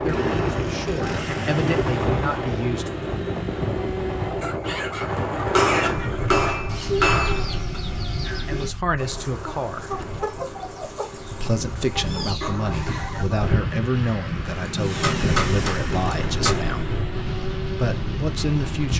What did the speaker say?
Their fingers were short, evidently could not be used. And was harnessed to a car. Pleasant fiction about the money, without her ever knowing that I told her a deliberate lie just now. But what's in the future?